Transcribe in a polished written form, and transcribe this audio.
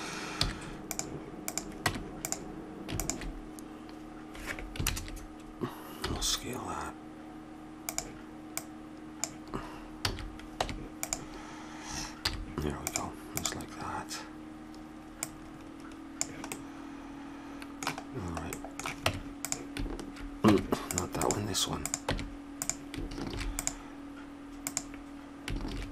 I'll scale that. There we go, just like that. Alright. Not that one, this one.